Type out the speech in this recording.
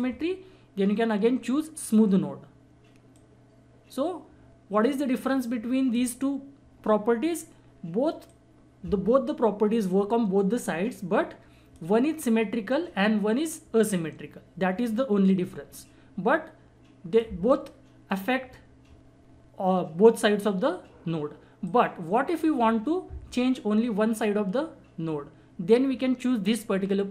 geometry, then you can again choose smooth node. So what is the difference between these two properties? Both the properties work on both the sides, but one is symmetrical and one is asymmetrical. That is the only difference. But they both affect both sides of the node. But what if we want to change only one side of the node? Then we can choose this particular